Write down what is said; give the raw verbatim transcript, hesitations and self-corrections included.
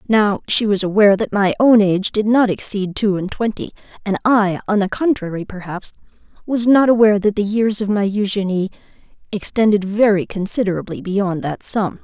Now, she was aware that my own age did not exceed two and twenty, and I, on the contrary perhaps, was not aware that the years of my Eugenie extended very considerably beyond that sum.